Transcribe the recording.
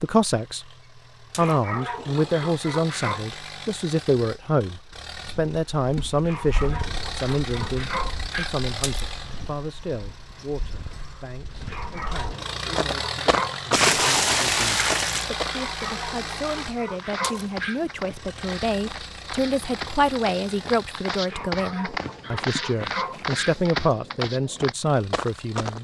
The Cossacks, unarmed and with their horses unsaddled, just as if they were at home, spent their time some in fishing, some in drinking, and some in hunting. Farther still, water, banks, and towns. The priest, with a heart so imperative that Susan had no choice but to obey, turned his head quite away as he groped for the door to go in. Lifeless jerk, and stepping apart, they then stood silent for a few moments.